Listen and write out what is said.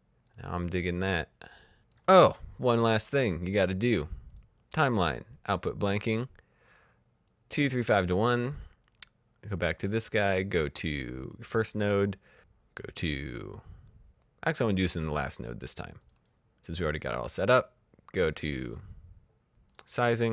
Now I'm digging that. Oh, one last thing you got to do. Timeline. Output blanking. 235 to 1. Go back to this guy. Go to first node. Go to... Actually, I'm going to do this in the last node this time, since we already got it all set up. Go to sizing.